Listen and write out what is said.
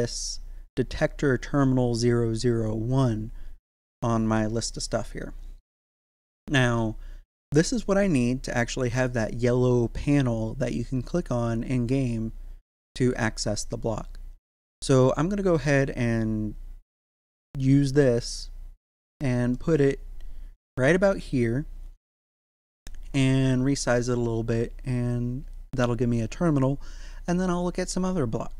this detector terminal 001 on my list of stuff here. Now, this is what I need to actually have that yellow panel that you can click on in game to access the block. So I'm going to go ahead and use this and put it right about here and resize it a little bit, and that'll give me a terminal, and then I'll look at some other blocks.